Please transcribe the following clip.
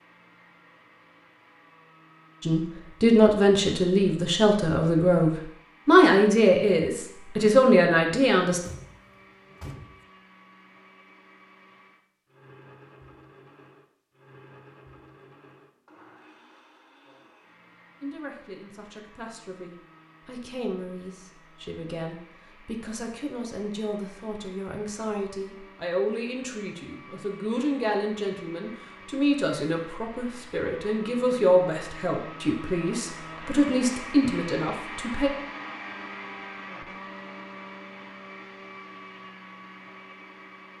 Did not venture to leave the shelter of the grove. My idea is, it is only an idea, understand? Indirectly in such a catastrophe. I came, Maurice, she began, because I could not endure the thought of your anxiety. I only entreat you, as a good and gallant gentleman, to meet us in a proper spirit and give us your best help, if you please, but at least intimate enough to pay.